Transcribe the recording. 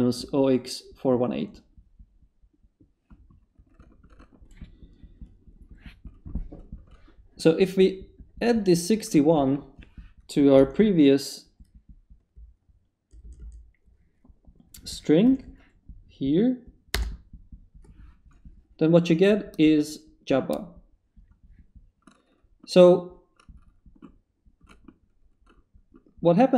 OX418. So if we add this 61 to our previous string here, then what you get is Jabba. So what happens